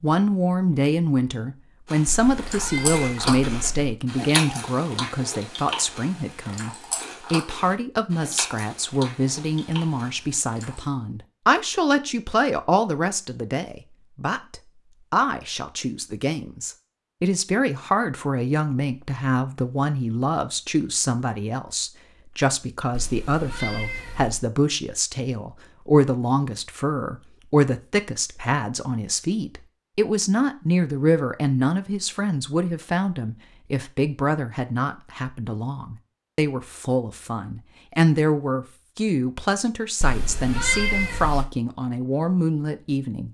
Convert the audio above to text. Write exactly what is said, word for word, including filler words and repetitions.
One warm day in winter, when some of the Prissy Willows made a mistake and began to grow because they thought spring had come, a party of muskrats were visiting in the marsh beside the pond. "I shall let you play all the rest of the day, but I shall choose the games." It is very hard for a young mink to have the one he loves choose somebody else, just because the other fellow has the bushiest tail, or the longest fur, or the thickest pads on his feet. It was not near the river, and none of his friends would have found him if Big Brother had not happened along. They were full of fun, and there were few pleasanter sights than to see them frolicking on a warm moonlit evening.